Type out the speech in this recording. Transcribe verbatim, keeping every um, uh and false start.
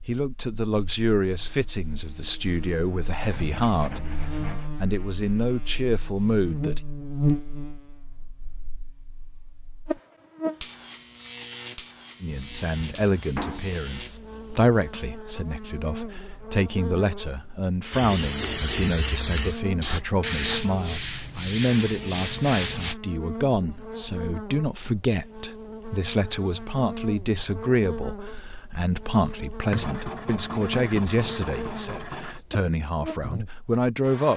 He looked at the luxurious fittings of the studio with a heavy heart, and it was in no cheerful mood that and elegant appearance. "Directly," said Nekhludoff, taking the letter and frowning as he noticed Agrafena Petrovna's smile. "I remembered it last night after you were gone, so do not forget." This letter was partly disagreeable and partly pleasant. "Prince Korchagin's yesterday," he said, turning half round, "when I drove up.